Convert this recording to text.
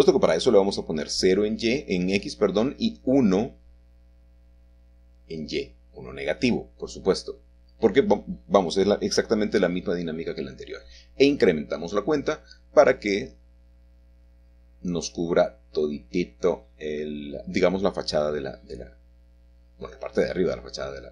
Puesto que para eso le vamos a poner 0 en X, y 1 en Y. 1 negativo, por supuesto. Porque, vamos, es exactamente la misma dinámica que la anterior. E incrementamos la cuenta para que nos cubra toditito, digamos, la fachada de la parte de arriba de la fachada